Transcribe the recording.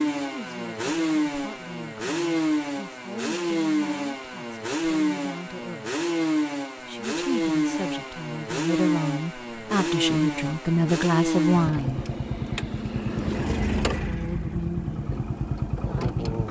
Easy Listening Podcast. Inspiration Meets Task. Bring you down to earth. She returned to the subject, however, later on, after she had drunk another glass of wine. The cold, windy night, cloudy,